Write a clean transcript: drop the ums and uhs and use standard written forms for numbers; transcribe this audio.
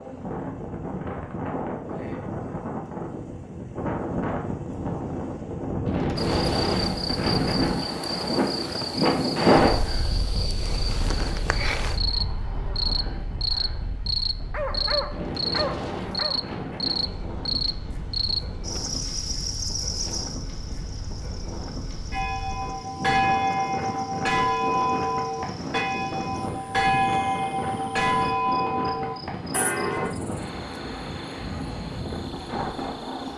(no speech)